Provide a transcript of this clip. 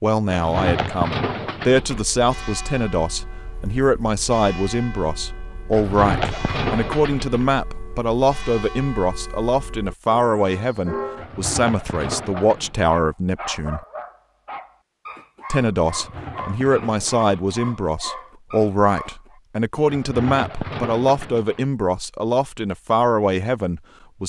Well now, I had come. There to the south was Tenedos, and here at my side was Imbros. All right, and according to the map, but aloft over Imbros, aloft in a faraway heaven, was Samothrace, the watchtower of Neptune. Tenedos, and here at my side was Imbros. All right, and according to the map, but aloft over Imbros, aloft in a faraway heaven, was